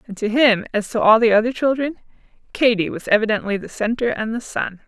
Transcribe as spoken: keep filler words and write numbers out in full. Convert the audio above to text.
And to him, as to all the other children, Katie was evidently the center and the sun.